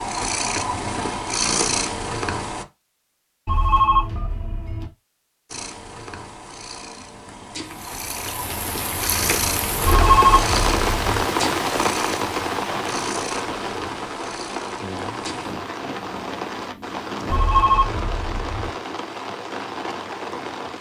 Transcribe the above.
(no speech)